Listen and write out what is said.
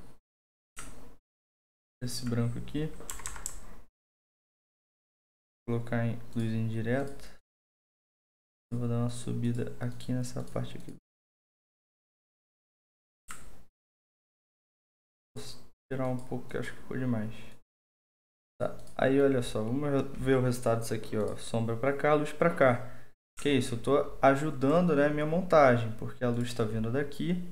esse branco aqui. Vou colocar em luz indireta. Eu vou dar uma subida aqui nessa parte aqui. Vou tirar um pouco que eu acho que ficou demais. Tá. Aí olha só, vamos ver o resultado disso aqui, ó. Sombra para cá, luz para cá. Que isso? Eu estou ajudando, né, minha montagem, porque a luz está vindo daqui